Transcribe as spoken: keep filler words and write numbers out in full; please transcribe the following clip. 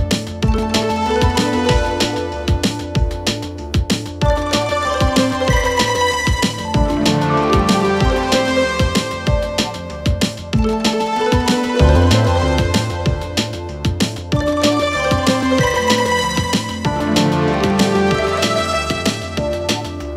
(no speech)